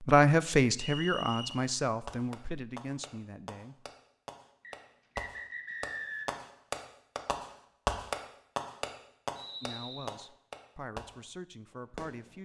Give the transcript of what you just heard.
But I have faced heavier odds myself than were pitted against me that day. Now was. Pirates were searching for a party of fugitives.